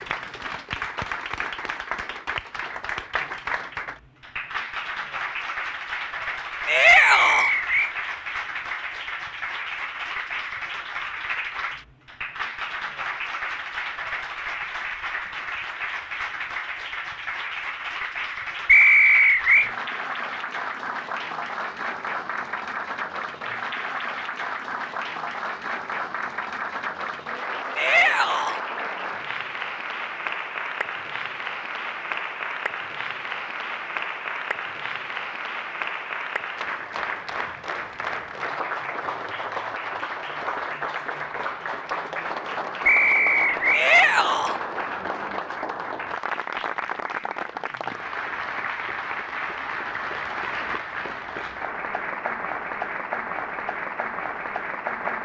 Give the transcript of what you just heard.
(no speech)